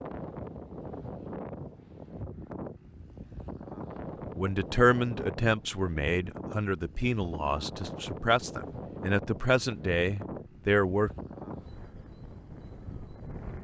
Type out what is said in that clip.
when determined attempts were made under the penal laws to suppress them, and at the present day they are working